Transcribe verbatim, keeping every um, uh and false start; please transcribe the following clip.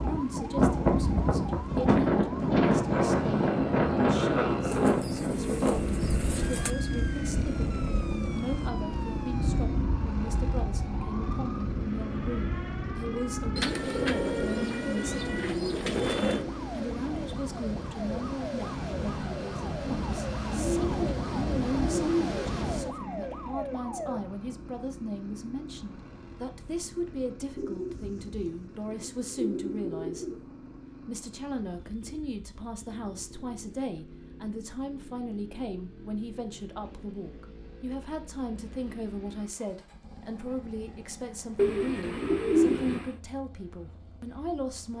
Brown suggested also consider any domestic stay within shares service report, which could also replace typically under no other could have been stopped when Mister Brotherson came upon him in the other room. There was a weak fire burning in the sitting room, and around it was grouped a number of men with pipes, second and alone sufficient to soften that hard man's eye when his brother's name was mentioned. That this would be a difficult thing to do, Doris was soon to realise. Mister Challoner continued to pass the house twice a day, and the time finally came when he ventured up the walk. You have had time to think over what I said, and probably expect something real, something you could tell people. When I lost my